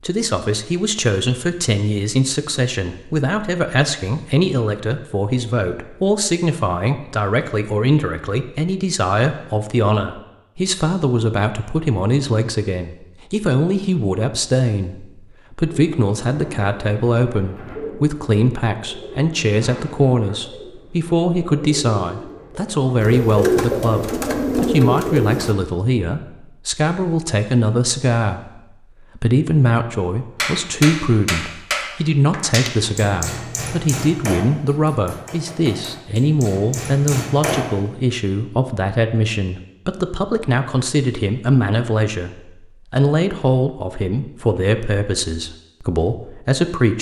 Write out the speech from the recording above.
To this office he was chosen for 10 years in succession, without ever asking any elector for his vote, or signifying, directly or indirectly, any desire of the honour. His father was about to put him on his legs again, if only he would abstain. But Vignoles had the card table open, with clean packs and chairs at the corners, before he could decide. That's all very well for the club, but you might relax a little here. Scarborough will take another cigar. But even Mountjoy was too prudent. He did not take the cigar, but he did win the rubber. Is this any more than the logical issue of that admission? But the public now considered him a man of leisure, and laid hold of him for their purposes, as a preacher